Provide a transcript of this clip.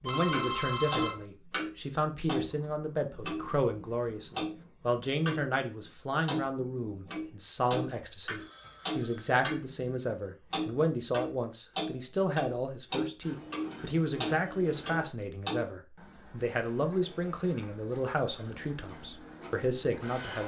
When Wendy returned diffidently, she found Peter sitting on the bedpost crowing gloriously, while Jane in her nightie was flying around the room in solemn ecstasy. He was exactly the same as ever, and Wendy saw at once that he still had all his first teeth, but he was exactly as fascinating as ever. They had a lovely spring cleaning in the little house on the treetops, for his sake not to have